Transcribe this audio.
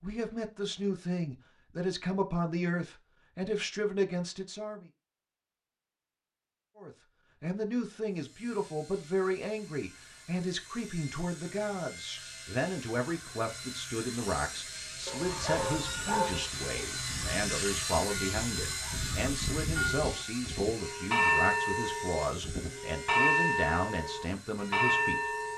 We have met this new thing that has come upon the earth, and have striven against its army. And the new thing is beautiful but very angry, and is creeping toward the gods. Then into every cleft that stood in the rocks Slid set his hugest wave, and others followed behind it. And Slid himself seized hold of huge rocks with his claws, and pulled them down and stamped them under his feet.